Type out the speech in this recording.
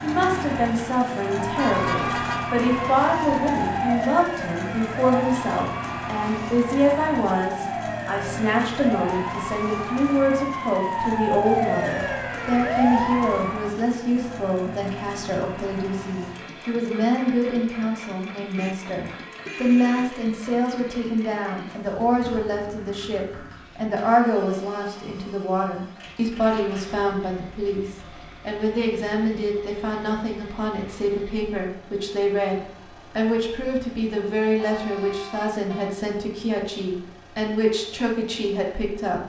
He must have been suffering terribly, but he thought of a woman who loved him before himself, and busy as I was, I snatched a moment to send a few words of hope to the old mother. There came a hero who was less youthful than Castor or Polydeuces. He was a man good in counsel named Nestor. The mast and sails were taken down, and the oars were left in the ship, and the Argo was launched into the water. His body was found by the police, and when they examined it they found nothing upon it save a paper, which they read, and which proved to be the very letter which Thason had sent to Kihachi, and which Chokichi had picked up.